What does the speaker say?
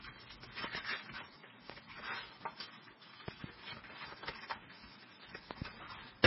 (no speech)